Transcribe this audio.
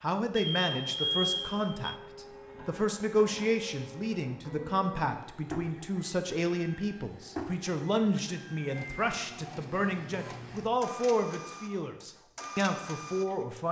How had they managed the first contact? The first negotiations leading to the compact between two such alien peoples? The creature lunged at me and thrashed at the burning jet with all 4 of its feelers, out for 4 or 5